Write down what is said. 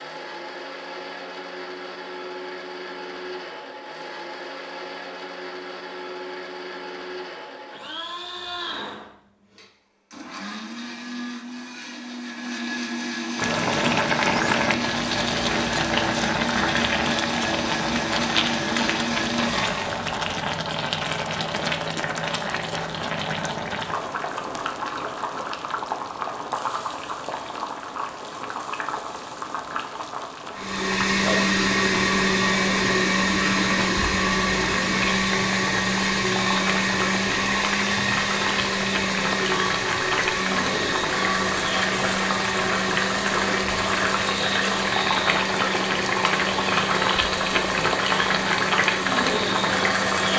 (no speech)